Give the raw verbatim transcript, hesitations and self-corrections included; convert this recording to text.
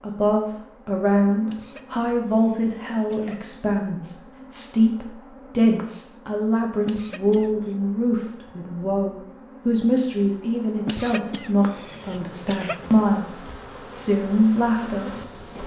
Above, around, high vaulted hell expands, Steep, dense, a labyrinth walled and roofed with woe, Whose mysteries even itself not understand. Smile, soon laughter.